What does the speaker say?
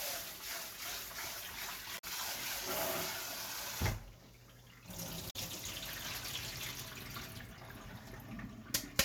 (no speech)